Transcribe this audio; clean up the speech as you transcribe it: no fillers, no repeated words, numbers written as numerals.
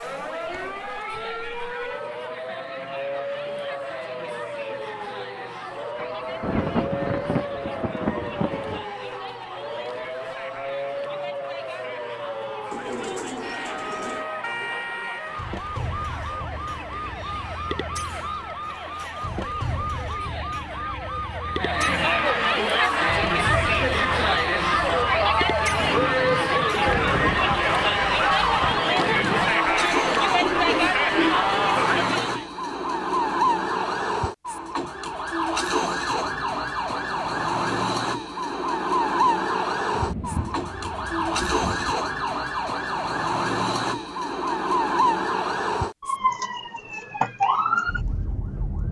(no speech)